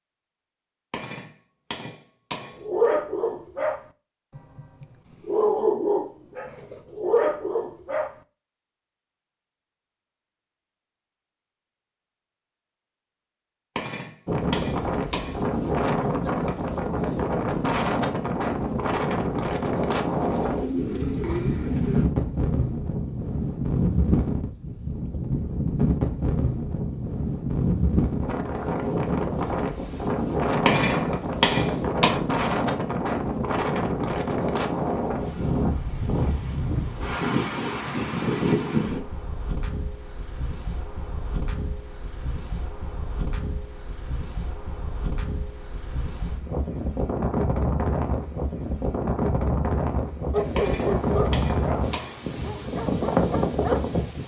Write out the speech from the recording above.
(no speech)